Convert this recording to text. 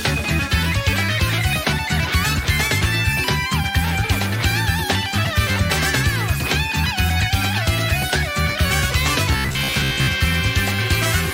(no speech)